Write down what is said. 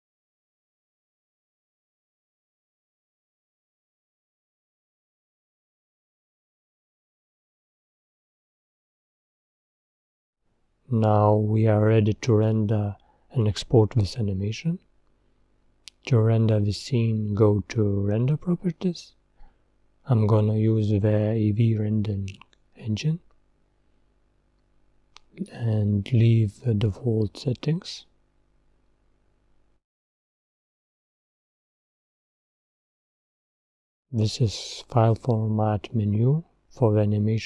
Now we are ready to render and export this animation. To render the scene, go to Render Properties. I'm gonna use the Eevee rendering engine and leave the default settings. This is File Format menu for the animation.